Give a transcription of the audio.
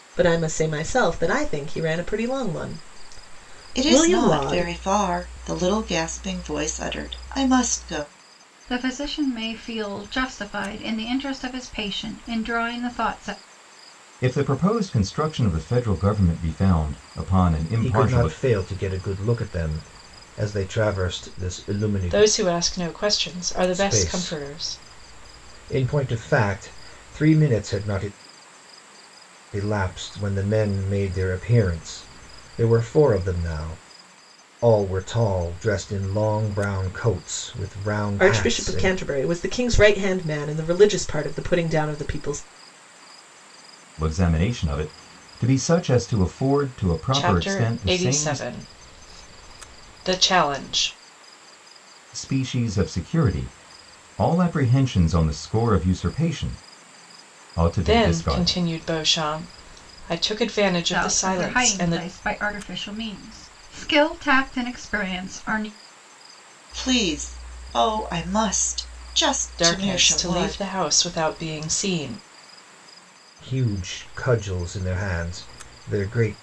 but I must say myself that I think he ran a pretty long one." "It is not very far," the little gasping voice uttered. "I must go." The physician may feel justified in the interest of his patient in drawing the thoughts out. If the proposed construction of the federal government be found upon an impartial... He could not fail to get a good look at them as they traversed this illuminated... Those who ask no questions are the best comforters. In point of fact, 3 minutes had not elapsed when the men made their appearance. There were 4 of them now. All were tall, dressed in long brown coats, with round hats. Archbishop of Canterbury was the king's right-hand man in the religious part of the putting down of the people's examination of it, to be such as to afford to a proper extent the 87. Same the challenge species of security. All apprehensions on the score of usurpation ought to be discarded. Then, continued Beauchamp, I took advantage of the silence and the by artificial means. Skill, tact, and experience are Please, oh, I must, just darkness to leave the house without being seen. Huge cudgels in their hands, their great